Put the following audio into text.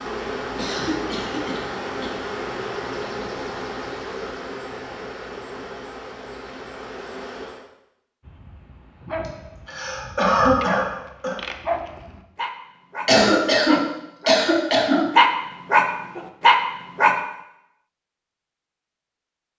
(no speech)